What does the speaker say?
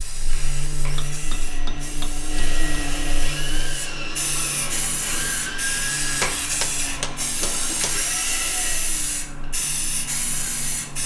(no speech)